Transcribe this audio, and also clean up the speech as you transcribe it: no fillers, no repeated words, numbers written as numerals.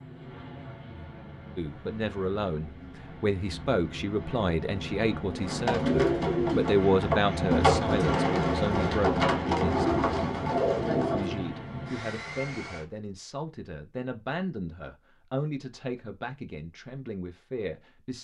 But never alone. When he spoke, she replied, and she ate what he served her. But there was about her a silence which was only broken with insults. Brigitte, who had offended her, then insulted her, then abandoned her, only to take her back again, trembling with fear,